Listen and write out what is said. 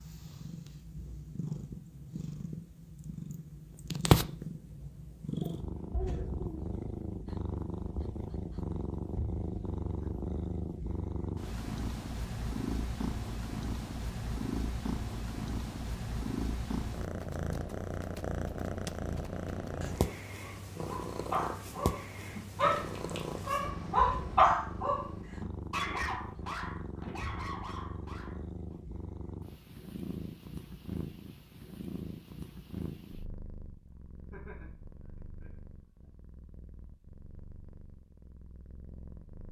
(no speech)